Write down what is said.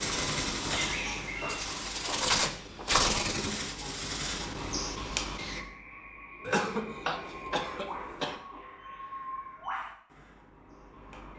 (no speech)